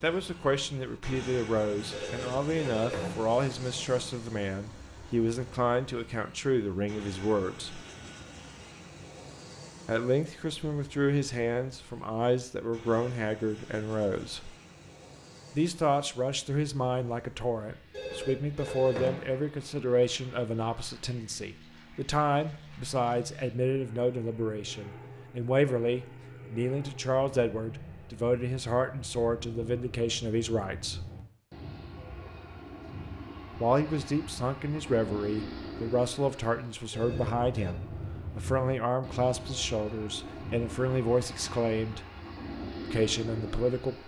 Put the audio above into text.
That was a question that repeatedly arose, and oddly enough, for all his mistrust of the man, he was inclined to account true the ring of his words. At length Crispin withdrew his hands from eyes that were grown haggard and rose. These thoughts rushed through his mind like a torrent, sweeping before them every consideration of an opposite tendency. The time, besides, admitted of no deliberation, and Waverley, kneeling to Charles Edward, devoted his heart and sword to the vindication of his rights. While he was deep sunk in his reverie, the rustle of tartans was heard behind him. A friendly arm clasped his shoulders, and a friendly voice exclaimed, "Cation and the political